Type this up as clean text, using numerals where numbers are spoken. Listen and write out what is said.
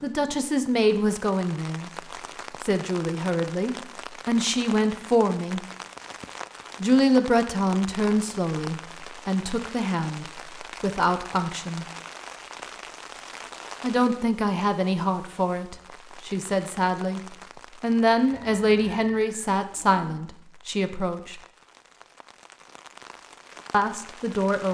"The Duchess's maid was going there," said Julie hurriedly, "and she went for me." Julie Le Breton turned slowly and took the hand without unction. "I don't think I have any heart for it," she said sadly, and then, as Lady Henry sat silent, she approached. At last the door opened.